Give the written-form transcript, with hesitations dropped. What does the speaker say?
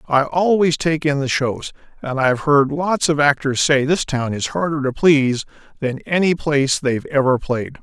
I always take in the shows, and I've heard lots of actors say this town is harder to please than any place they've ever played.